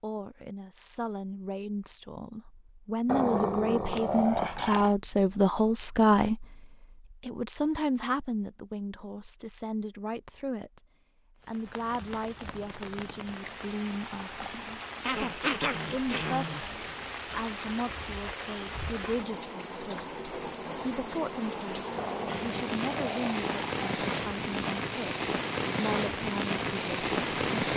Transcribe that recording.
or in a sullen rainstorm, when there was a grey pavement of clouds over the whole sky, it would sometimes happen that the winged horse descended right through it, and the glad light of the upper region would gleam after him. In the first place, as the monster was so prodigiously swift, he bethought himself that he should never win the outcome of the fighting on foot, nor look down into the water, but